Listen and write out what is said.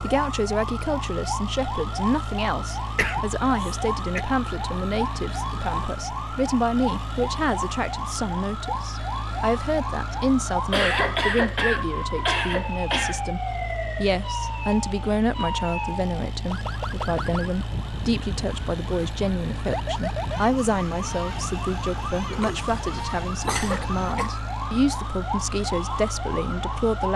The gauchos are agriculturalists and shepherds and nothing else, as I have stated in a pamphlet on the natives of the Pampas, written by me, which has attracted some notice. I have heard that, in South America, the wind greatly irritates the nervous system. Yes, and to be grown up, my child, to venerate him, replied Glenarvan, deeply touched by the boy's genuine affection. I resign myself, said the geographer, much flattered at having supreme command. He used the poor mosquitoes desperately and deplored the